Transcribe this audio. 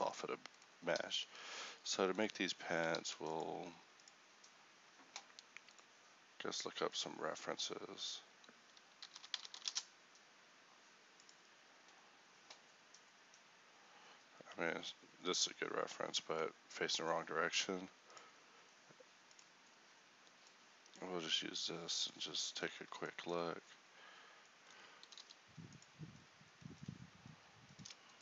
off at a mesh. So to make these pads, we'll just look up some references. I mean, this is a good reference, but facing the wrong direction. We'll just use this and just take a quick look.